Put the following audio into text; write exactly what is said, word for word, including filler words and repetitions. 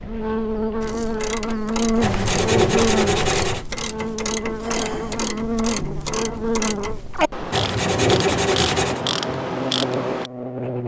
(no speech)